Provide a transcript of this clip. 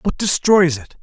What destroys it?